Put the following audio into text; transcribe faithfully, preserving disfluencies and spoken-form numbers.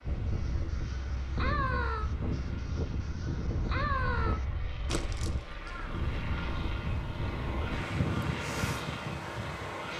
(no speech)